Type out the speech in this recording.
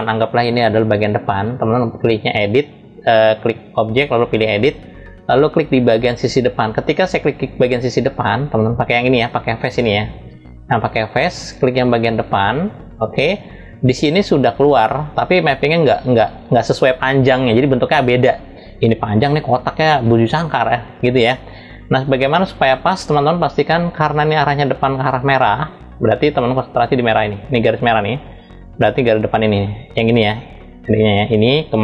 Anggaplah ini adalah bagian depan, teman-teman kliknya edit, klik objek lalu pilih edit, lalu klik di bagian sisi depan. Ketika saya klik bagian sisi depan, teman-teman pakai yang ini ya, pakai face ini ya. Nah, pakai face, klik yang bagian depan, oke. Di sini sudah keluar, tapi mappingnya nggak sesuai panjangnya, jadi bentuknya beda. Ini panjang nih, kotaknya baju sangkar ya, gitu ya. Nah, bagaimana supaya pas? Teman-teman pastikan karena ini arahnya depan ke arah merah, berarti teman-teman konsentrasi di merah ini garis merah nih. Berarti garis depan ini, yang ini ya, ininya ya, ini